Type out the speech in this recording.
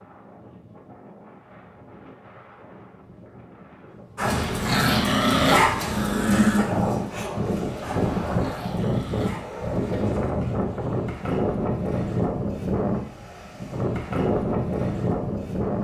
(no speech)